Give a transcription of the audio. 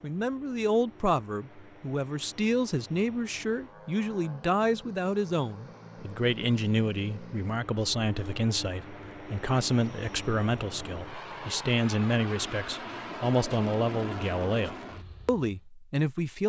Remember the old proverb, whoever steals his neighbor's shirt usually dies without his own. With great ingenuity, remarkable scientific insight, and consummate experimental skill, he stands in many respects almost on the level with Galileo. And if we feel